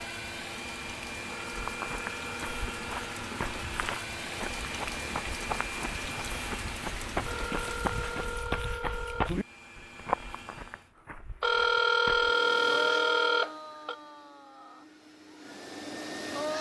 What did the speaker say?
(no speech)